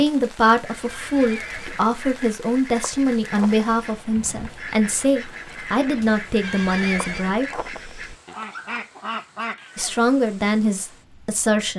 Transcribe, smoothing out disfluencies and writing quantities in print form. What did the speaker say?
playing the part of a fool to offer his own testimony on behalf of himself and say, "I did not take the money as a bribe," is stronger than his assertion.